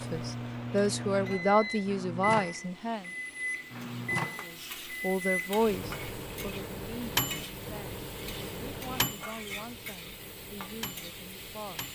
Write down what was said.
office, those who are without the use of eyes and hands, all their voice, for the convenience of them. If one has only one thing, they use it in his part.